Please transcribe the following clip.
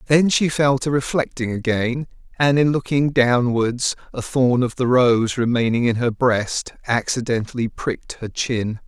Then she fell to reflecting again, and in looking downwards, a thorn of the rose remaining in her breast accidentally pricked her chin.